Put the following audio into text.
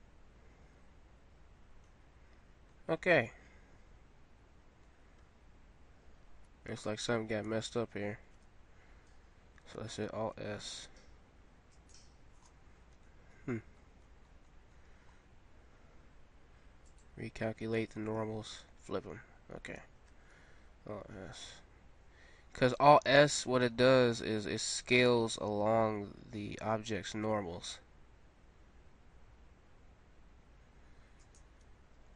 Okay. Looks like something got messed up here. So let's hit Alt S. Recalculate the normals. Flip them. Okay. Alt S. Because Alt S, what it does is it scales along the object's normals.